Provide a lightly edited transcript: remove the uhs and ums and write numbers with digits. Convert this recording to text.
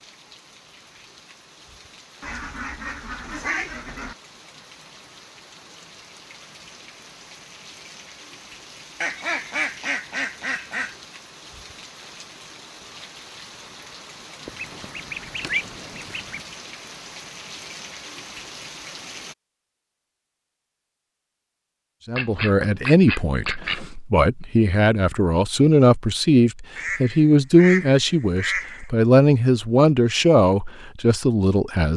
Resemble her at any point, but he had, after all, soon enough perceived that he was doing as she wished by letting his wonder show just a little as